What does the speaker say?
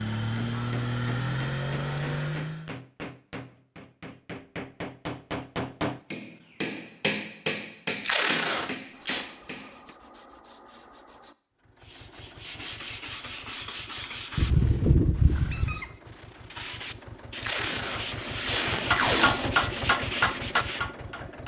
(no speech)